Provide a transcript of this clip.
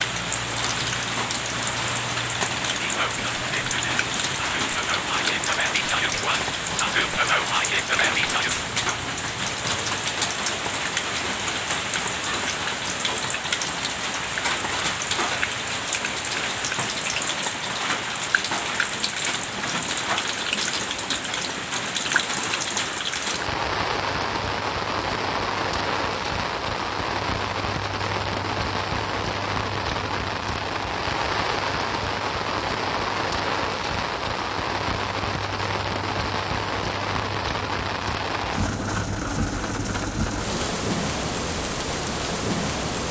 (no speech)